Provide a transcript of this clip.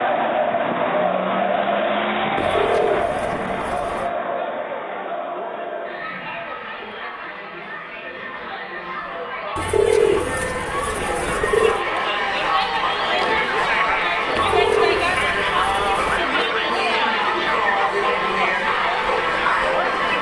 (no speech)